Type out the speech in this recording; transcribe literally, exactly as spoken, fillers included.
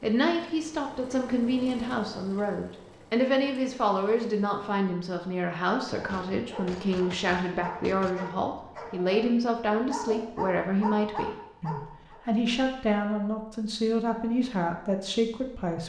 At night he stopped at some convenient house on the road, and if any of his followers did not find himself near a house or cottage when the king shouted back the order to halt, he laid himself down to sleep wherever he might be. And he shut down, unlocked and sealed up in his heart that secret place